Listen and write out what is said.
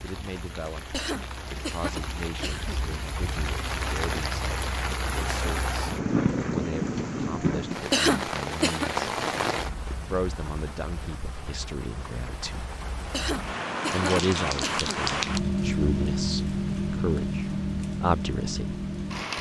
that it may develop the cause of nations to individuals prepare themselves for service. When they have accomplished their needs, it throws them on the dung heap of history and gratitude. And what is our equipment? Shrewdness, courage, obduracy.